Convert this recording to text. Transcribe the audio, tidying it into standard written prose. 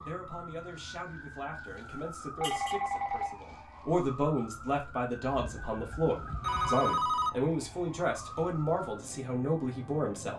Thereupon the others shouted with laughter and commenced to throw sticks at Percival, or the bones left by the dogs upon the floor. His armor. And when he was fully dressed, Owen marveled to see how nobly he bore himself.